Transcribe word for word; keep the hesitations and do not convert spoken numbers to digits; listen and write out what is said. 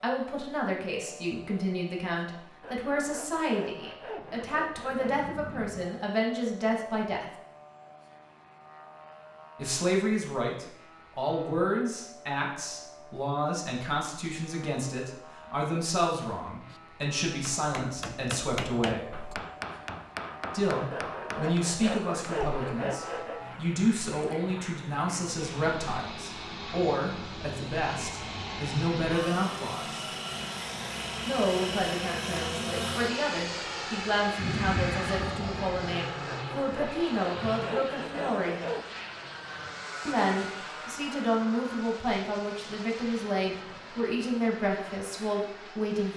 I will put another case to you, continued the Count, that where a society, attacked by the death of a person, avenges death by death. If slavery is right, all words, acts, laws, and constitutions against it are themselves wrong, and should be silenced and swept away. Still, when you speak of us Republicans, you do so only to denounce us as reptiles, or, at the best, as no better than outlaws. No, replied the Count carelessly. For the other, he glanced at the tablets as if to recall a name, for Peppino called Rocafiore. Then, seated on a movable plank on which the victims lay, were eating their breakfast while waiting